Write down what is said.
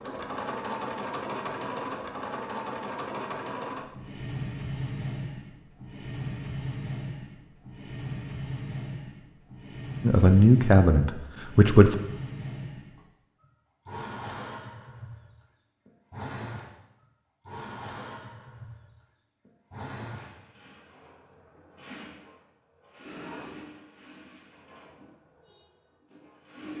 Of a new cabinet, which would